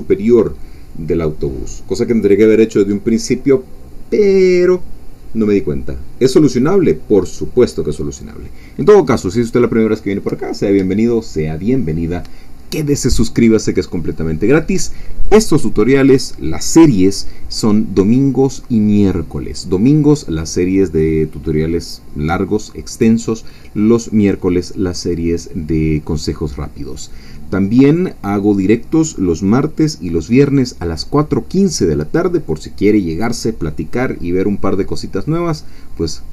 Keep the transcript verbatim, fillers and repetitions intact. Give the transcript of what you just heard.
superior del autobús, cosa que tendría que haber hecho desde un principio, pero no me di cuenta. ¿Es solucionable? Por supuesto que es solucionable. En todo caso, si es usted la primera vez que viene por acá, sea bienvenido, sea bienvenida. Quédese, suscríbase, que es completamente gratis. Estos tutoriales, las series, son domingos y miércoles. Domingos, las series de tutoriales largos, extensos. Los miércoles, las series de consejos rápidos. También hago directos los martes y los viernes a las cuatro quince de la tarde, por si quiere llegarse, platicar y ver un par de cositas nuevas, pues